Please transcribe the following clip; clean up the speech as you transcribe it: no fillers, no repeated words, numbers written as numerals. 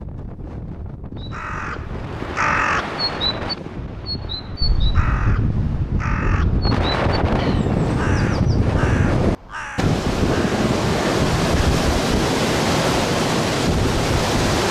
(no speech)